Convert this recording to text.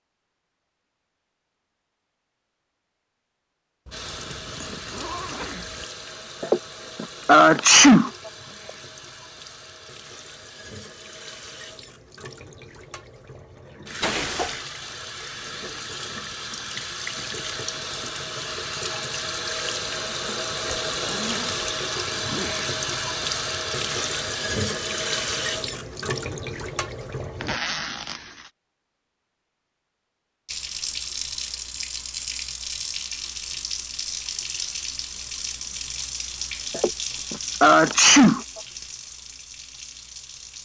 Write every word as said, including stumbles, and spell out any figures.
Achoo! Achoo!